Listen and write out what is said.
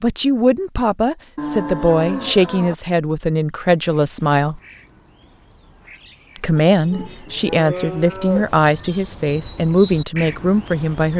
"But you wouldn't, Papa," said the boy, shaking his head with an incredulous smile. "Command," she answered, lifting her eyes to his face and moving to make room for him by her